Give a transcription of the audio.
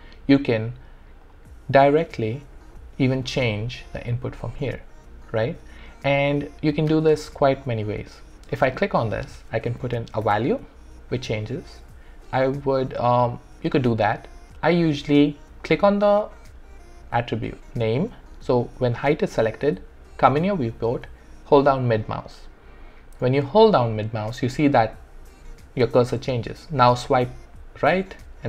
you can directly even change the input from here, right? And you can do this quite many ways. If I click on this, I can put in a value which changes. You could do that. I usually click on the attribute name. So when height is selected, come in your viewport, hold down mid mouse. When you hold down mid mouse, you see that your cursor changes. Now swipe right